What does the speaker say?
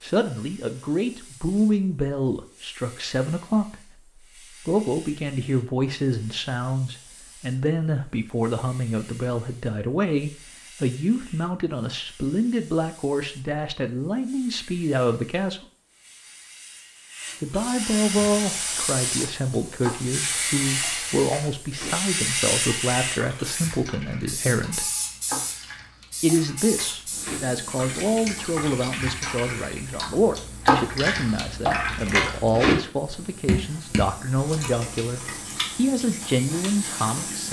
Suddenly, a great booming bell struck 7 o'clock. Bobo began to hear voices and sounds, and then, before the humming of the bell had died away, a youth mounted on a splendid black horse dashed at lightning speed out of the castle. "Goodbye, Bobo," cried the assembled courtiers, who were almost beside themselves with laughter at the simpleton and his errand. "It is this that has caused all the trouble about Mr. Shaw's writings on the war. You should recognize that, amid all his falsifications, doctrinal and jocular, he has a genuine comic sense.